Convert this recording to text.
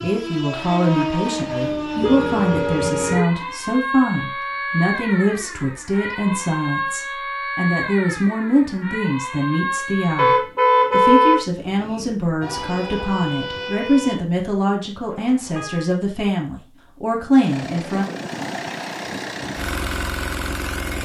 If you will follow me patiently, you will find that there's a sound so fine, nothing lives twixt it and silence, and that there is more meant in things than meets the eye. The figures of animals and birds carved upon it represent the mythological ancestors of the family or clan in front.